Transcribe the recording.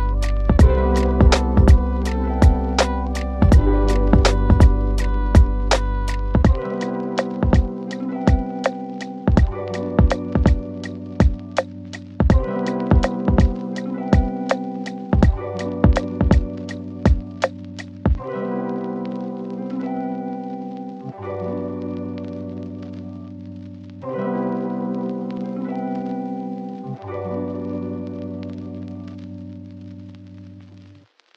(no speech)